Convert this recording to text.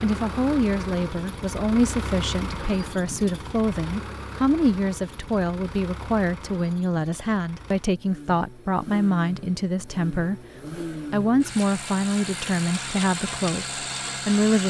And if a whole year's labor was only sufficient to pay for a suit of clothing, how many years of toil would be required to win Yoletta's hand? By taking thought brought my mind into this temper, I once more finally determined to have the cloak, and religious